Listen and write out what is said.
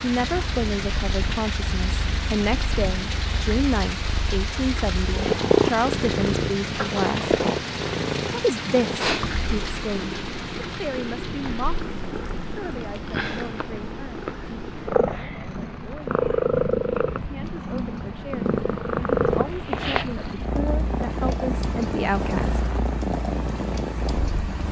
He never fully recovered consciousness, and next day, June 9, 1870, Charles Dickens breathed his last. "What is this?" he exclaimed. "The fairy must be mocking. Surely I've done no great harm." His hand was open for charity, and he was always the champion of the poor, the helpless, and the outcast.